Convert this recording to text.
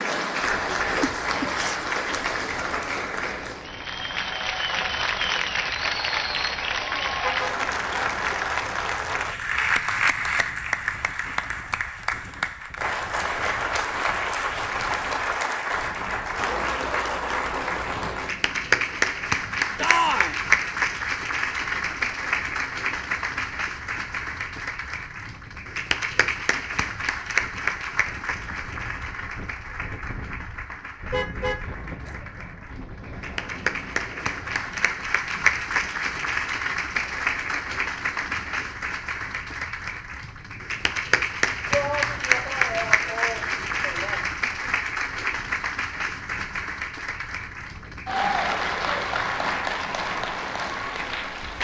(no speech)